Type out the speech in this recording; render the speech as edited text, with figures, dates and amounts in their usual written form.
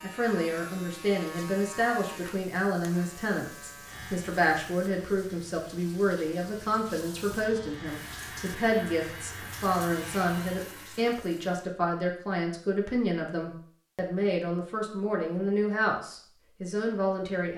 A friendlier understanding had been established between Allen and his tenants. Mr. Bashwood had proved himself to be worthy of the confidence reposed in him. The Pedgifts, father and son, had amply justified their client's good opinion of them, had made on the first morning in the new house. His own voluntary